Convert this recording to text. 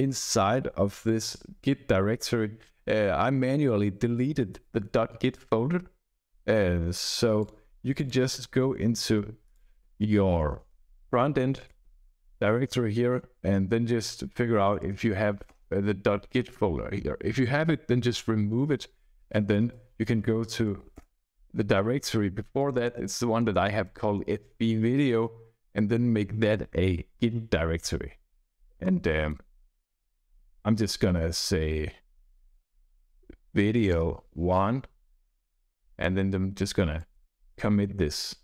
inside of this Git directory, I manually deleted the .git folder. So you can just go into your front end directory here and then just figure out if you have the .git folder here. If you have it, then just remove it, and then you can go to the directory before that. It's the one that I have called FB video, and then make that a Git directory. And I'm just gonna say video 1, and then I'm just gonna commit this